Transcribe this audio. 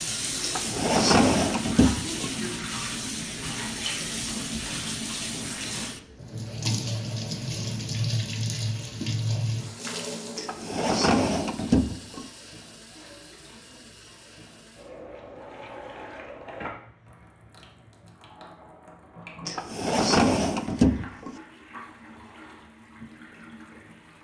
(no speech)